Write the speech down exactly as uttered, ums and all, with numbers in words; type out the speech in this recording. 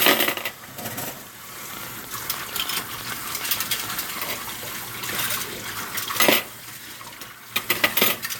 (no speech)